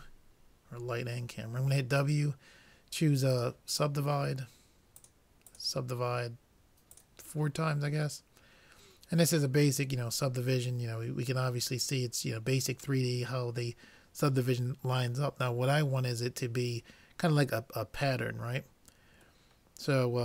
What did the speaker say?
or light and camera. I'm going to hit W, choose a subdivide 4 times, I guess. And this is a basic, subdivision. We can obviously see it's, basic 3D, how the subdivision lines up. Now, what I want is it to be kind of like a pattern, right? So